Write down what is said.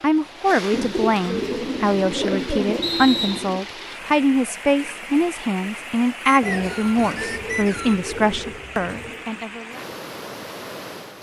I'm horribly to blame, Alyosha repeated, unconsoled, hiding his face in his hands in an agony of remorse for his indiscretion.